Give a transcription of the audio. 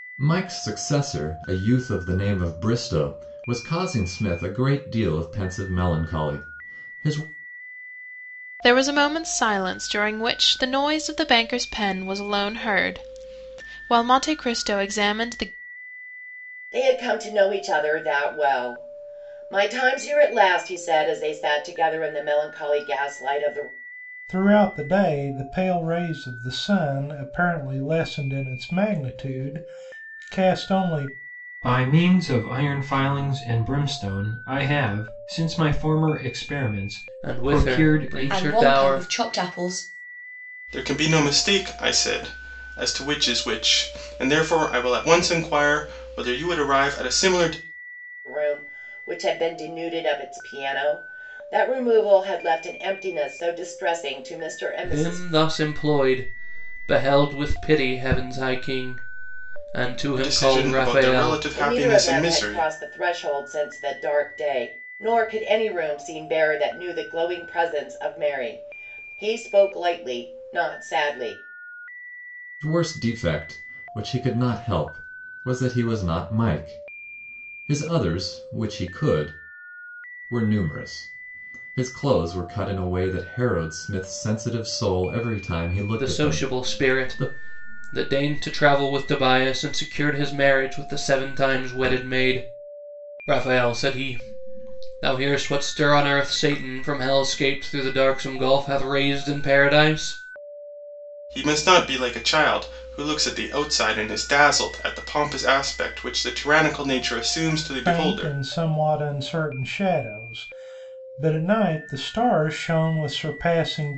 Mike's successor, a youth of the name of Bristow, was causing Smith a great deal of pensive melancholy. There was a moment's silence, during which the noise of the banker's pen was alone heard, while Monte Cristo examined the... They had come to know each other that well. "My time's here at last," he said, as they sat together in the melancholy gaslight of the... Throughout the day, the pale rays of the sun, apparently lessened in its magnitude, cast only... By means of iron filings and brimstone, I have, since my former experiments, and with procured a dower of chopped apples. There can be no mistake, I said, as to which is which, and therefore I will at once inquire whether you would arrive at a similar room, which had been denuded of its piano. That removal had left an emptiness so distressing to Mr. and Mrs. Him thus employed beheld with pity Heaven's high king, and to him called Raphael. Neither of them had crossed the threshold since the dark day, nor could any room seem bare that knew the glowing presence of Mary. He spoke lightly, not sadly. His worst defect, which he could not help, was that he was not Mike. His others, which he could, were numerous. His clothes were cut in a way that harrowed Smith's sensitive soul every time he looked at them. The sociable spirit that deigned to travel with Tobias and secured his marriage with the 7 times wedded maid. "Raphael," said he, "thou hearest what stir on earth Satan, from hell escaped through the darksome gulf, hath raised in paradise?" He must not be like a child, who looks at the outside and is dazzled at the pompous aspect which the tyrannical nature assumes to the beholder. Faint and somewhat uncertain shadows, but at night the stars shone with surpassing